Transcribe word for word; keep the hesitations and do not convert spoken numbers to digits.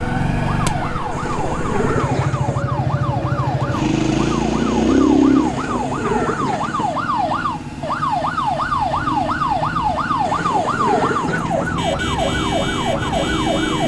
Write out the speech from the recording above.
(no speech)